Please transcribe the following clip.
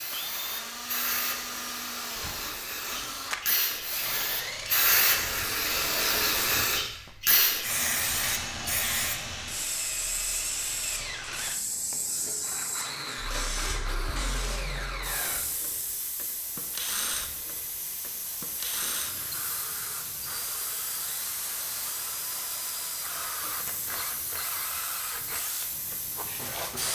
(no speech)